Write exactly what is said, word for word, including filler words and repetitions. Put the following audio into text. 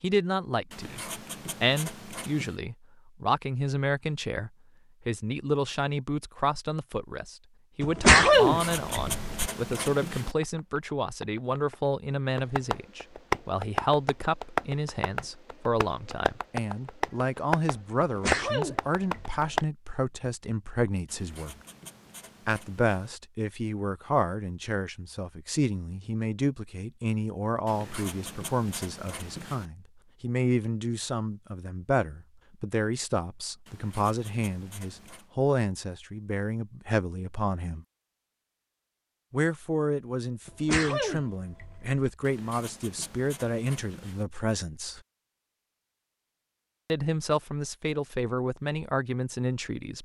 he did not like to, and, usually, rocking his American chair, his neat little shiny boots crossed on the footrest, he would talk on and on, with a sort of complacent virtuosity wonderful in a man of his age, while he held the cup in his hands for a long time. And, like all his brother Russians, ardent, passionate protest impregnates his work. At the best, if he work hard and cherish himself exceedingly, he may duplicate any or all previous performances of his kind. He may even do some of them better. But there he stops, the composite hand of his whole ancestry bearing heavily upon him. Wherefore it was in fear and trembling, and with great modesty of spirit, that I entered the presence. He hid himself from this fatal favor with many arguments and entreaties,